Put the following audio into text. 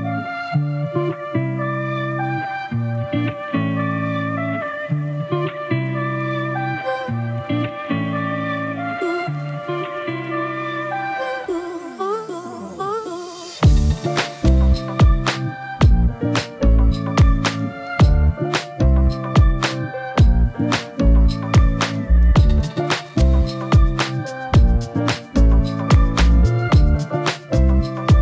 (no speech)